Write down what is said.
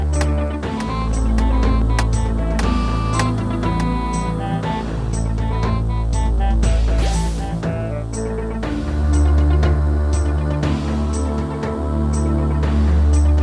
(no speech)